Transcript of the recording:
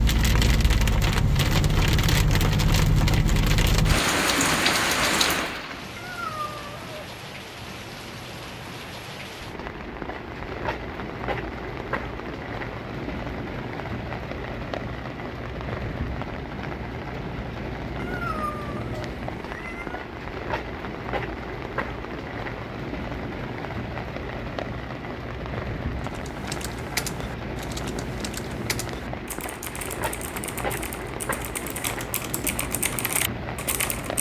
(no speech)